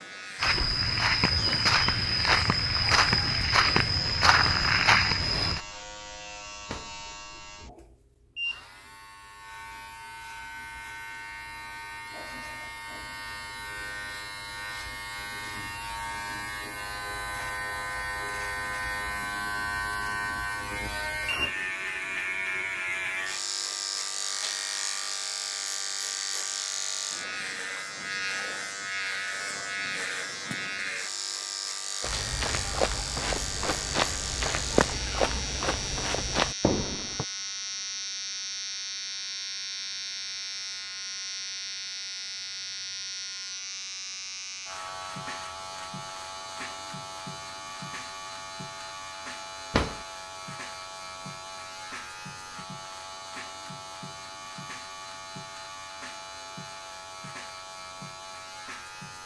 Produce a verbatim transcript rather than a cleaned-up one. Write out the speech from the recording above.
(no speech)